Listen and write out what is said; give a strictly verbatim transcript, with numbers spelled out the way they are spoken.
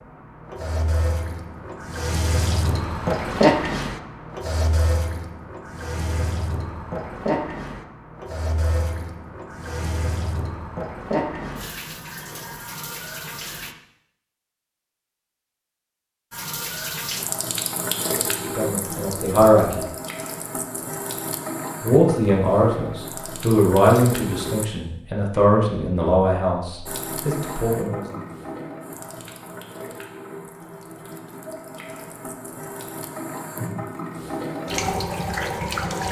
The hierarchy. All the young orators who were rising to distinction and authority in the lower house, this deportment was